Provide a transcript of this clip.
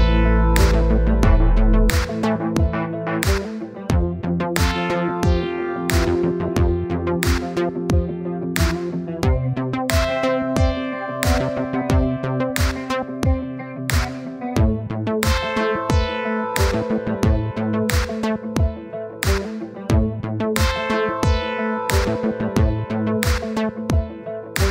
(no speech)